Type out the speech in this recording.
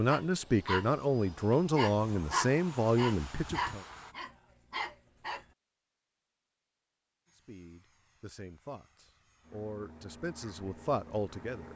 Not in a speaker, not only drones along in the same volume and pitch of tone, speed, the same thoughts, or dispenses with thought altogether.